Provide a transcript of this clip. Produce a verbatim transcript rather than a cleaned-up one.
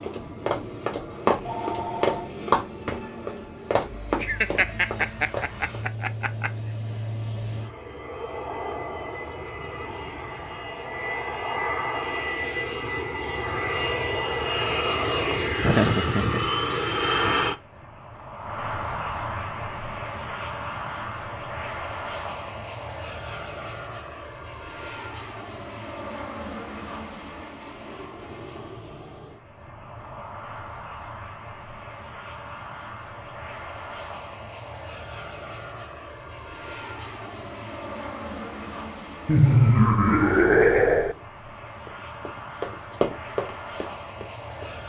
(no speech)